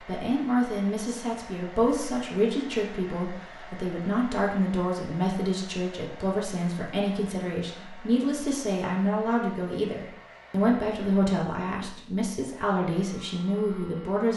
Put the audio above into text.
But Aunt Martha and Mrs. Saxby are both such rigid church people that they would not darken the doors of the Methodist Church at Plover Sands for any consideration. Needless to say, I'm not allowed to go either. When I went back to the hotel, I asked Mrs. Allardyce if she knew who the boarders